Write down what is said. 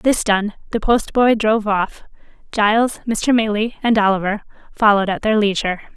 This done, the postboy drove off. Giles, Mr. Maylie, and Oliver followed at their leisure.